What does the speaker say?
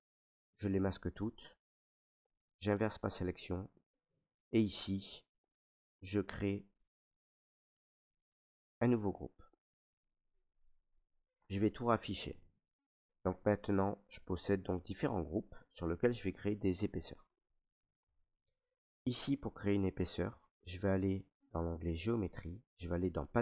je les masque toutes, j'inverse ma sélection, et ici, je crée un nouveau groupe. Je vais tout rafficher. Donc maintenant, je possède donc différents groupes sur lesquels je vais créer des épaisseurs. Ici, pour créer une épaisseur, je vais aller dans l'onglet géométrie, je vais aller dans